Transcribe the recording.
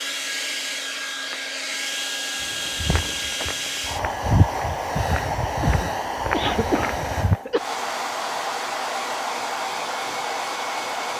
(no speech)